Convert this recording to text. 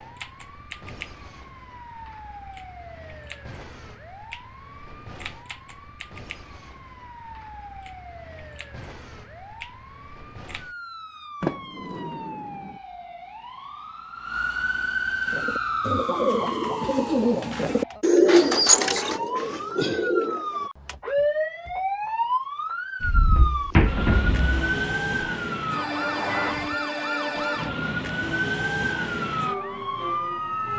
(no speech)